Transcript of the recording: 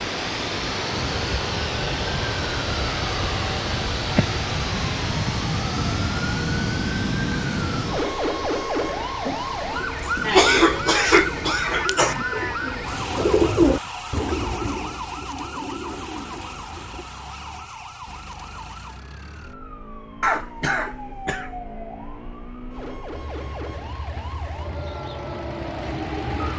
(no speech)